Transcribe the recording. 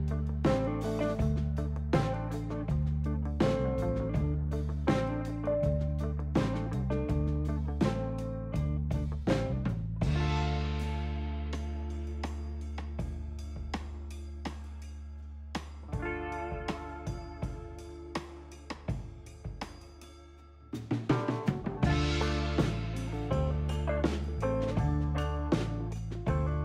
(no speech)